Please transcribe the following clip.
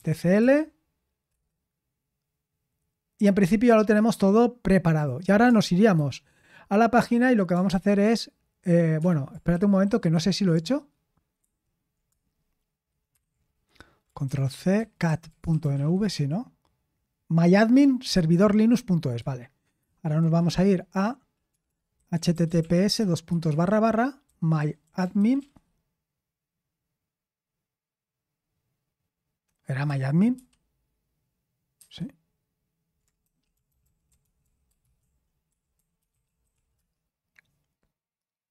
TCL. Y en principio ya lo tenemos todo preparado. Y ahora nos iríamos a la página y lo que vamos a hacer es... bueno, espérate un momento que no sé si lo he hecho. Control C, cat.nv, si no. myadmin servidorlinux.es, vale. Ahora nos vamos a ir a https myadmin. ¿Era myadmin? Sí.